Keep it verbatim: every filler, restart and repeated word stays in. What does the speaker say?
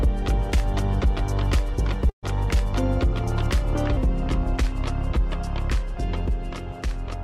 (no speech)